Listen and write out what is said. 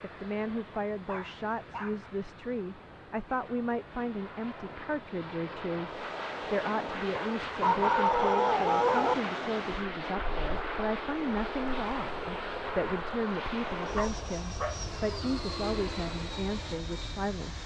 If the man who fired those shots used this tree, I thought we might find an empty cartridge or two. There ought to be at least some broken twigs or something to show that he was up there, but I find nothing at all that would turn the people against him. But Jesus always had an answer which silenced